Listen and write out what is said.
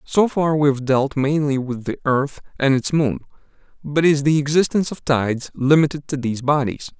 So far we've dealt mainly with the Earth and its moon. But is the existence of tides limited to these bodies?